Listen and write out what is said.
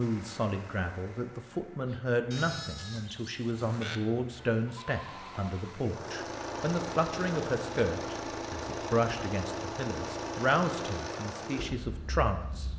smooth, solid gravel that the footman heard nothing until she was on the broad stone step under the porch, when the fluttering of her skirt, as it brushed against the pillars, roused him from a species of trance.